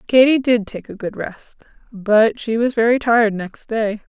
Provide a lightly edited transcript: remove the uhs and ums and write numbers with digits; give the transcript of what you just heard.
Katie did take a good rest, but she was very tired next day.